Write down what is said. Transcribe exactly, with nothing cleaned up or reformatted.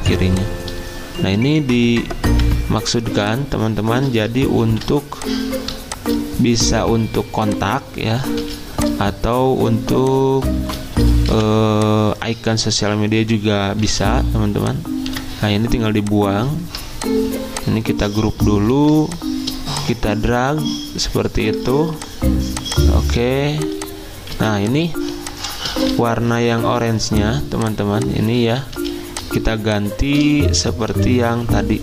kirinya. Nah, ini dimaksudkan teman-teman jadi untuk bisa untuk kontak ya, atau untuk uh, icon sosial media juga bisa teman-teman. Nah, ini tinggal dibuang. Ini kita grup dulu, kita drag seperti itu. Oke. Nah, ini warna yang orange-nya teman-teman, ini ya kita ganti seperti yang tadi.